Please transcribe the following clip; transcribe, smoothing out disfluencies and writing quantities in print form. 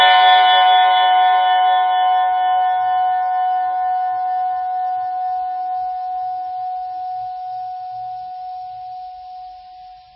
(no speech)